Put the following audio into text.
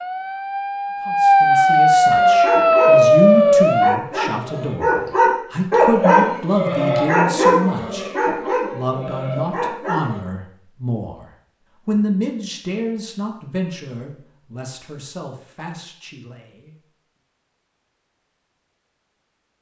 Constancy is such, as you too shalt adore. I could not love thee, dear, so much, loved are not honour more. When the midge dares not venture, lest herself fast she lay,